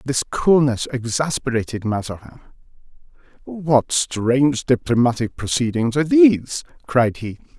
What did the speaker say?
This coolness exasperated Mazarin. "What strange diplomatic proceedings are these?" cried he.